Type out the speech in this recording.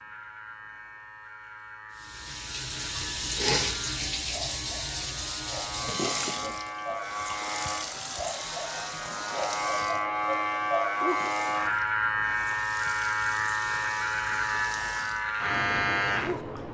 (no speech)